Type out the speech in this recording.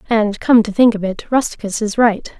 And come to think of it, Rusticus is right.